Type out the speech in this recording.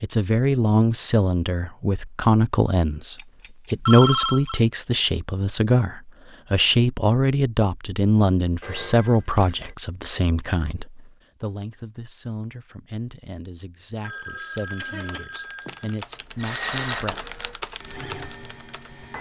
It's a very long cylinder with conical ends. It noticeably takes the shape of a cigar, a shape already adopted in London for several projects of the same kind. The length of this cylinder from end to end is exactly 70 meters, and its maximum breadth